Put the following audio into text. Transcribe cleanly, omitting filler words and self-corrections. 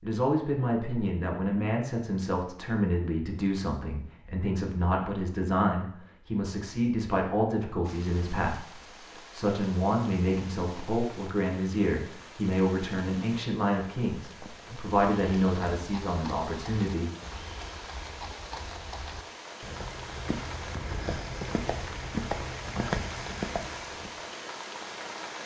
It has always been my opinion that when a man sets himself determinedly to do something and thinks of naught but his design, he must succeed despite all difficulties in his path. Such an one may make himself Pope or Grand Vizier. He may overturn an ancient line of kings, provided that he knows how to seize on his opportunity.